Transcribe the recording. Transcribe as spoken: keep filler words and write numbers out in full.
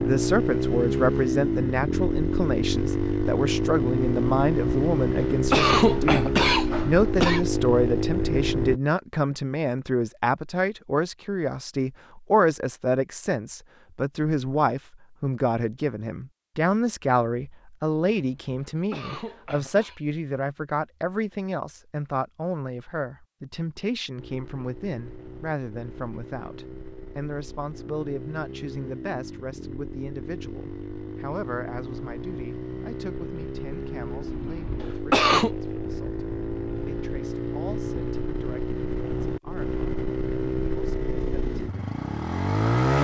The serpent's words represent the natural inclinations that were struggling in the mind of the woman against her duty. Note that in the story, the temptation did not come to man through his appetite or his curiosity or his aesthetic sense, but through his wife, whom God had given him. Down this gallery, a lady came to meet me, of such beauty that I forgot everything else and thought only of her. The temptation came from within rather than from without, and the responsibility of not choosing the best rested with the individual. However, as was my duty, I took with me ten camels laden with rich goods for the Sultan. They traced all sin to the direct influence of our